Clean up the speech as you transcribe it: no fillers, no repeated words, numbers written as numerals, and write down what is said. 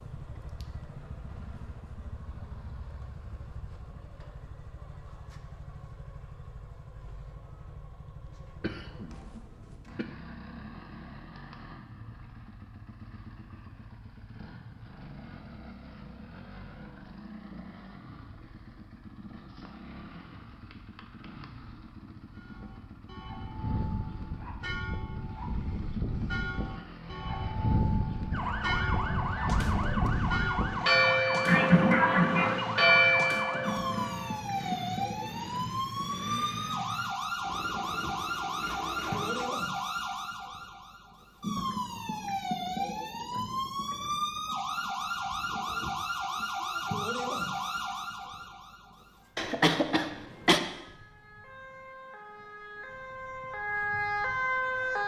(no speech)